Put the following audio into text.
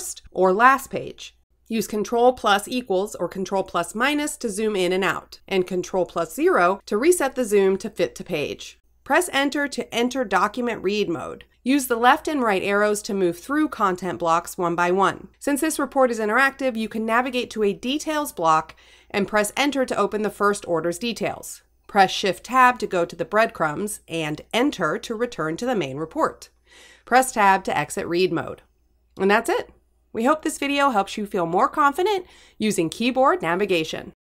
first or last page. Use Control plus equals or Control plus minus to zoom in and out, and Control plus 0 to reset the zoom to fit to page. Press Enter to enter document read mode. Use the left and right arrows to move through content blocks one by one. Since this report is interactive, you can navigate to a Details block and press Enter to open the first order's details. Press Shift-Tab to go to the breadcrumbs and Enter to return to the main report. Press Tab to exit read mode. And that's it. We hope this video helps you feel more confident using keyboard navigation.